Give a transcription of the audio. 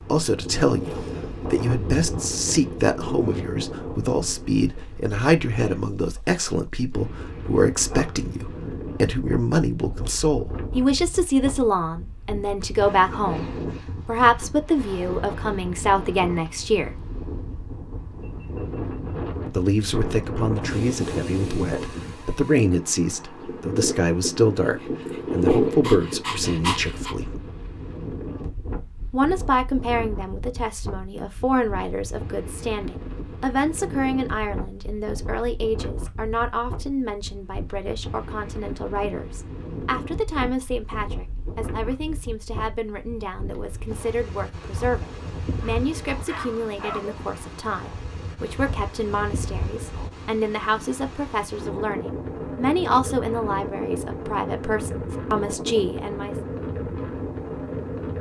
Also to tell you that you had best seek that home of yours with all speed and hide your head among those excellent people who are expecting you, and whom your money will console. He wishes to see the salon, and then to go back home, perhaps with the view of coming south again next year. The leaves were thick upon the trees and heavy with wet, but the rain had ceased, though the sky was still dark, and the hopeful birds were singing cheerfully. One is by comparing them with the testimony of foreign writers of good standing. Events occurring in Ireland in those early ages are not often mentioned by British or continental writers. After the time of St. Patrick, as everything seems to have been written down that was considered worth preserving, manuscripts accumulated in the course of time, which were kept in monasteries and in the houses of professors of learning, many also in the libraries of private persons. Thomas G. and myself.